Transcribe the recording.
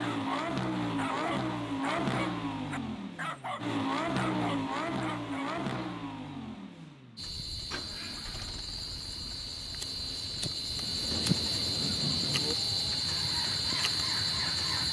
(no speech)